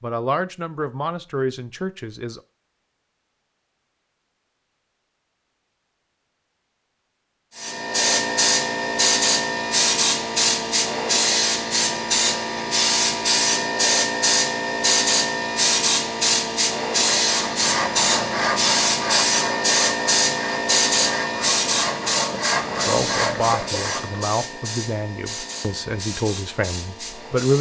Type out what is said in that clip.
but a large number of monasteries and churches is for the mouth of the Danube, as he told his family. But really